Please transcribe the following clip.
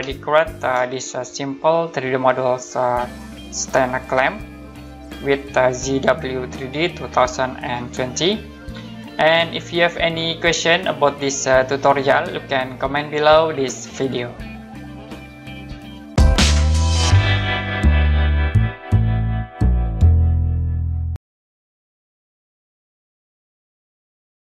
already create this simple 3D models stand clamp with ZW3D 2020. And if you have any question about this tutorial, you can comment below this video.